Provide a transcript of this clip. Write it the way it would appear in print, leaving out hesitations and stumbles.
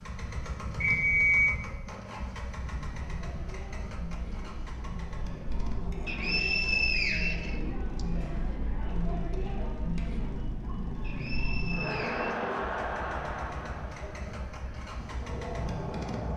(no speech)